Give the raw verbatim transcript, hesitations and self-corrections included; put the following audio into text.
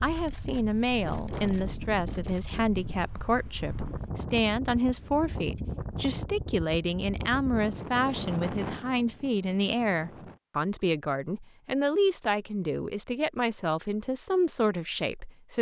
I have seen a male, in the stress of his handicapped courtship, stand on his forefeet, gesticulating in amorous fashion with his hind feet in the air. Hunt me a garden, and the least I can do is to get myself into some sort of shape, so